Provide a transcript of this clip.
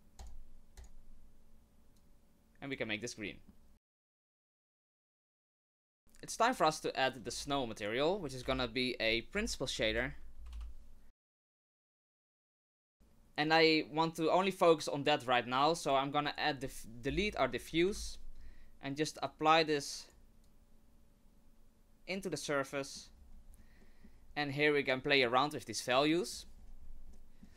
And we can make this green. It's time for us to add the snow material, which is gonna be a principal shader. And I want to only focus on that right now, so I'm gonna add delete our diffuse and just apply this into the surface. And here we can play around with these values.